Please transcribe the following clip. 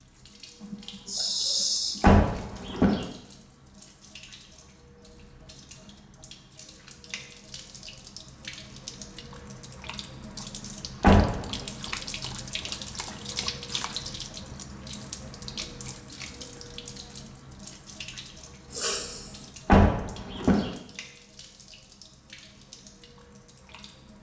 (no speech)